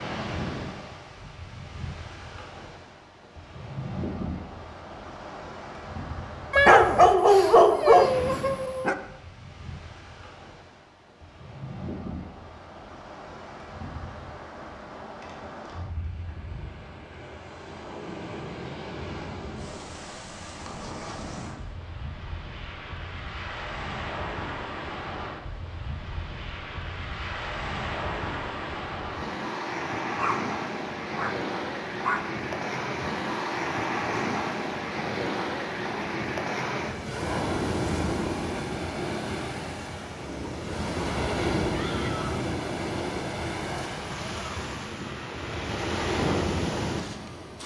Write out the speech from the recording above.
(no speech)